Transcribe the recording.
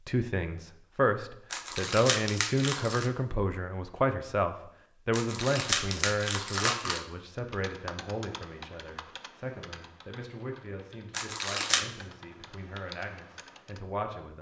Two things. First, that though Annie soon recovered her composure and was quite herself, there was a blank between her and Mr. Wickfield which separated them wholly from each other. Secondly, that Mr. Wickfield seemed to dislike the intimacy between her and Agnes, and to watch it with